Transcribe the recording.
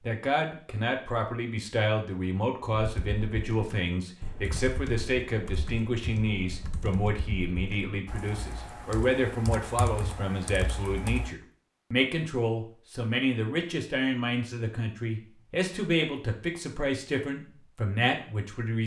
That God cannot properly be styled the remote cause of individual things, except for the sake of distinguishing these from what he immediately produces, or rather from what follows from his absolute nature, may control so many of the richest iron mines of the country as to be able to fix a price different from that which would